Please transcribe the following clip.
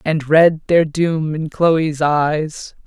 and read their doom in Chloe's eyes.